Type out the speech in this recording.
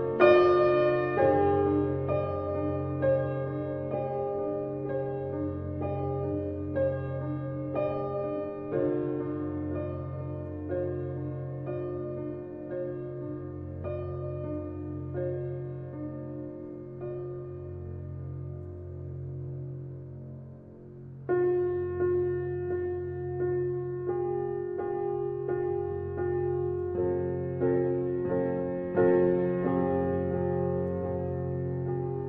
(no speech)